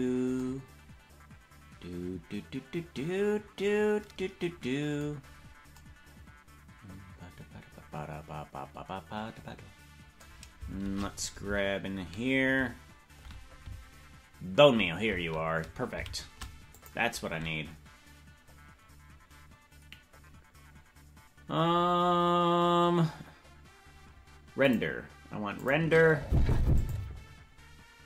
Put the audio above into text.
Let's grab in here. Bone meal, here you are. Perfect. That's what I need. Render. I want render.